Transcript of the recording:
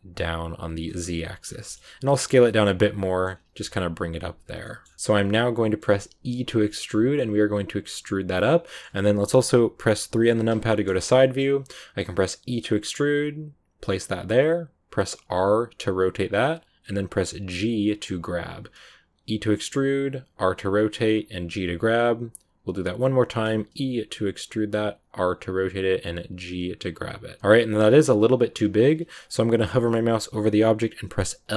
down on the z-axis. And I'll scale it down a bit more, just kind of bring it up there. So I'm now going to press E to extrude, and we are going to extrude that up. And then let's also press 3 on the numpad to go to side view. I can press E to extrude, place that there, press R to rotate that, and then press G to grab. E to extrude, R to rotate, and G to grab. We'll do that one more time, E to extrude that, R to rotate it, and G to grab it. All right, and that is a little bit too big, so I'm going to hover my mouse over the object and press L